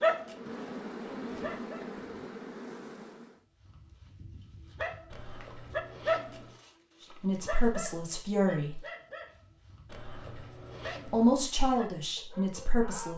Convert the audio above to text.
in its purposeless fury, almost childish in its purposeless